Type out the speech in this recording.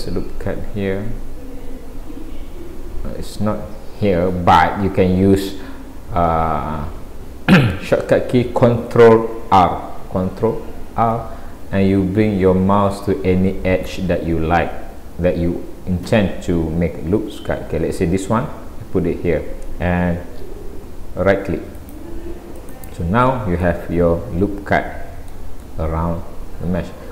So look at here. It's not here, but you can use shortcut key Control R, and you bring your mouse to any edge that you like, that you intend to make it look. Okay, let's say this one, put it here and right click. So now you have your loop cut around the mesh.